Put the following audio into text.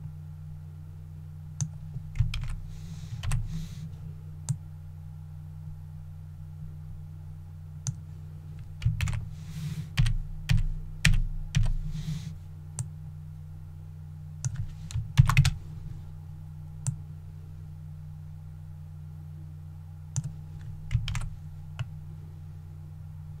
(no speech)